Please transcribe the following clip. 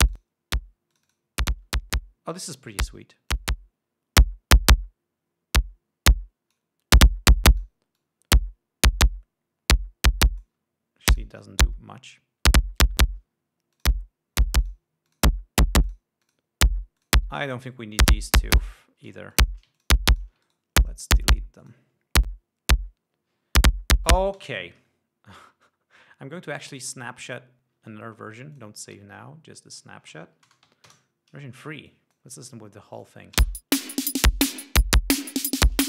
Oh, this is pretty sweet. Actually, it doesn't do much. I don't think we need these two either. Let's delete them. Okay. I'm going to actually snapshot another version. Don't save now, just a snapshot. Version 3. Let's listen with the whole thing.